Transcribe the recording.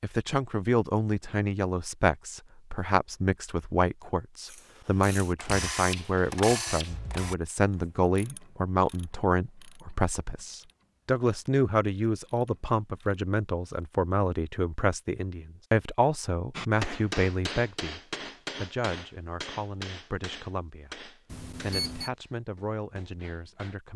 If the chunk revealed only tiny yellow specks, perhaps mixed with white quartz, the miner would try to find where it rolled from and would ascend the gully or mountain torrent or precipice. Douglas knew how to use all the pomp of regimentals and formality to impress the Indians. Arrived also Matthew Bailey Begbie, a judge in our colony of British Columbia, and a detachment of Royal Engineers under